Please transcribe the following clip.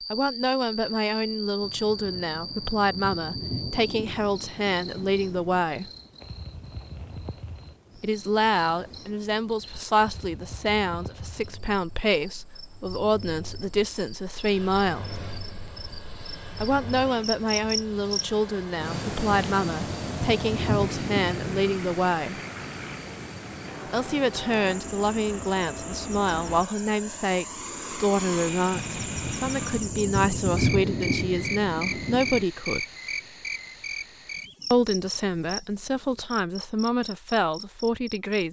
"I want no one but my own little children now," replied mamma, taking Harold's hand and leading the way. It is loud, and resembles precisely the sounds of a 6-pound piece of ordnance at the distance of 3 miles. "I want no one but my own little children now," replied mamma, taking Harold's hand and leading the way. Elsie returned the loving glance and smile, while her namesake's daughter remarked, "Mamma couldn't be nicer or sweeter than she is now; nobody could." Cold in December, and several times the thermometer fell to 40°